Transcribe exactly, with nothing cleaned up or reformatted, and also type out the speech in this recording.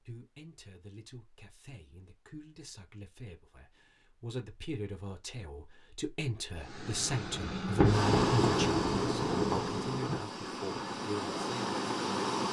to enter the little cafe in the cul-de-sac Lefebvre was at the period of our tale to enter the sanctum of a man of genius. I'll continue now before we will say